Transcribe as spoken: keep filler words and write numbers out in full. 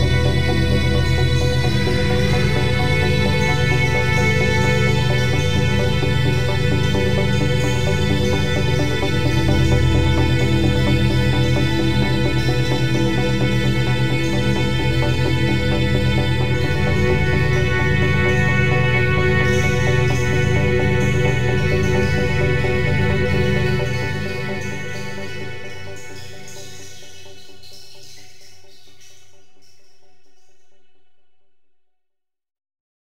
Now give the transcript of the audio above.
(no speech)